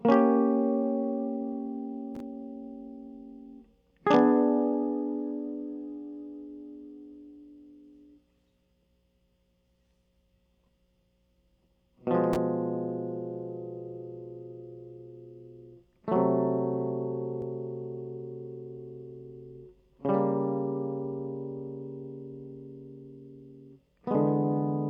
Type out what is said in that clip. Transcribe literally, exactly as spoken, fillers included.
(no speech)